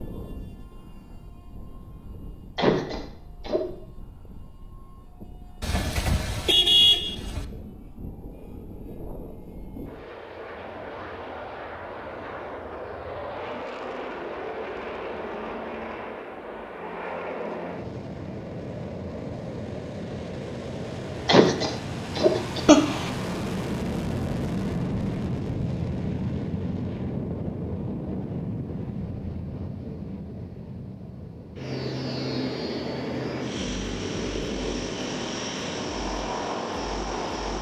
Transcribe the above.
(no speech)